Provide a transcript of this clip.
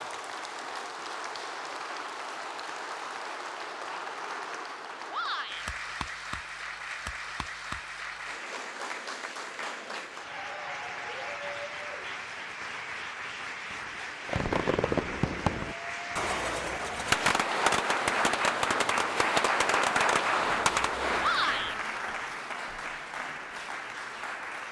(no speech)